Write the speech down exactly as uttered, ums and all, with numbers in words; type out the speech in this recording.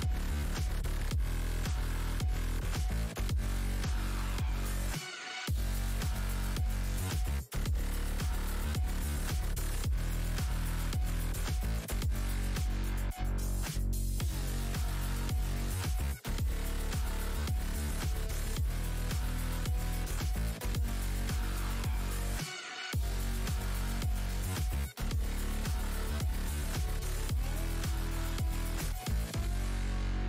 (no speech)